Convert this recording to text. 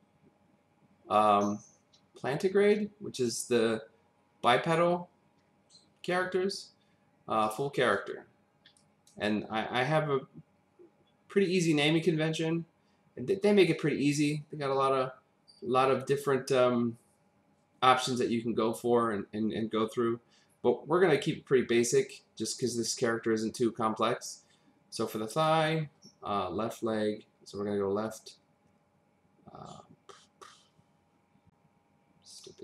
plantigrade, which is the bipedal characters, full character. And I have a pretty easy naming convention. They make it pretty easy. They got a lot of different options that you can go for and go through. But we're going to keep it pretty basic just because this character isn't too complex. So for the thigh, left leg, so we're going to go left.